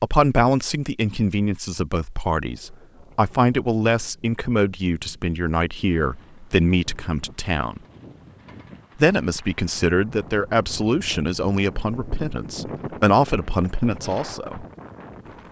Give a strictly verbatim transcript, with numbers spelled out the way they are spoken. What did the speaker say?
Upon balancing the inconveniences of both parties, I find it will less incommode you to spend your night here than me to come to town. Then it must be considered that their absolution is only upon repentance, and often upon penance also.